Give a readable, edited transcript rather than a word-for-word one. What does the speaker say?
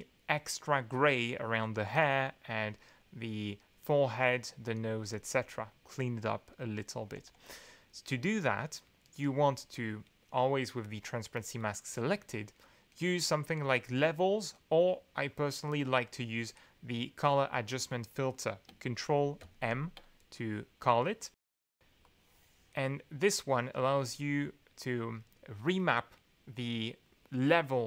extra gray around the hair and the forehead, the nose, etc. Clean it up a little bit. So to do that, you want to, always with the transparency mask selected, use something like levels, or I personally like to use the color adjustment filter. Control M to call it. And this one allows you to remap the level